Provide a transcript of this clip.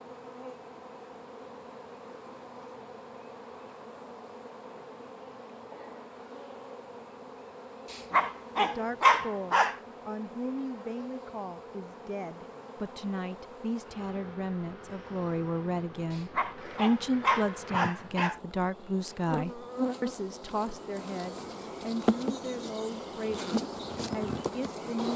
The dark shore, on whom you vainly call, is dead. But tonight these tattered remnants of glory were red again, ancient bloodstains against the dark blue sky. Horses tossed their heads and drew their loads bravely, as if beneath